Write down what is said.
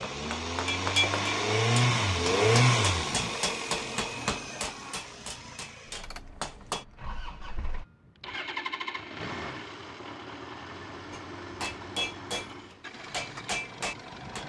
(no speech)